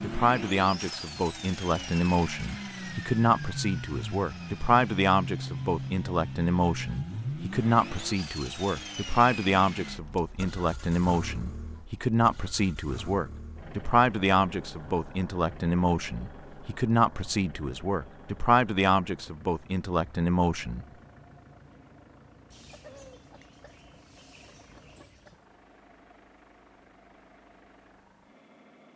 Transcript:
Deprived of the objects of both intellect and emotion, he could not proceed to his work. Deprived of the objects of both intellect and emotion, he could not proceed to his work. Deprived of the objects of both intellect and emotion, he could not proceed to his work. Deprived of the objects of both intellect and emotion, he could not proceed to his work. Deprived of the objects of both intellect and emotion.